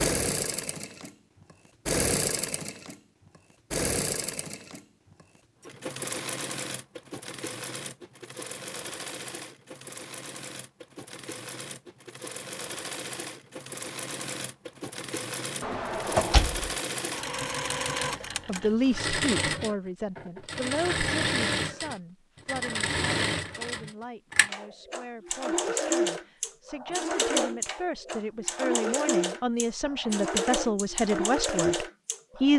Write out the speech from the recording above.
Of the least heat or resentment. Below glitters the sun, flooding the cabin's golden light from their square porch astern, suggested to him at first that it was early morning, on the assumption that the vessel was headed westward.